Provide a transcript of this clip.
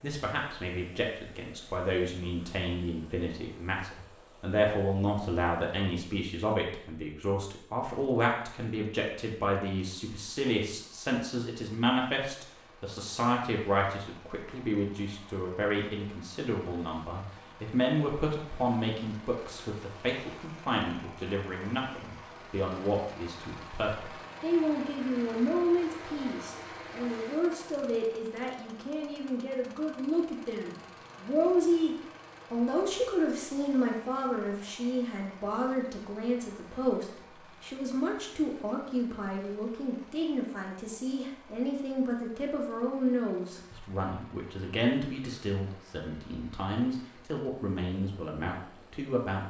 This perhaps may be objected against by those who maintain the infinity of matter, and therefore will not allow that any species of it can be exhausted. After all that can be objected by these supercilious censors, it is manifest the society of writers would quickly be reduced to a very inconsiderable number if men were put upon making books with the fatal confinement of delivering nothing beyond what is to the purpose. They won't give you a moment's peace, and the worst of it is that you can't even get a good look at them. Rosie, although she could have seen my father if she had bothered to glance at the post, she was much too occupied looking dignified to see anything but the tip of her own nose. Running, which is again to be distilled 17 times, till what remains will amount to about